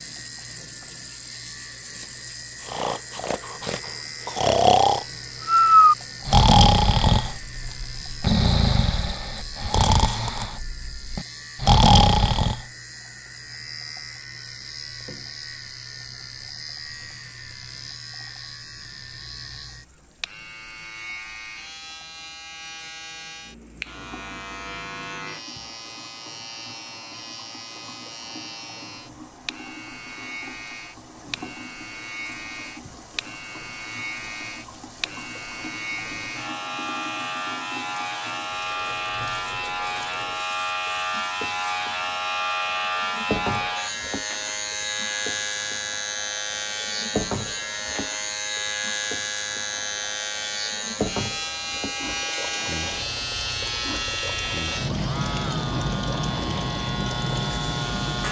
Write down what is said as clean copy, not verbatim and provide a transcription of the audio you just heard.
(no speech)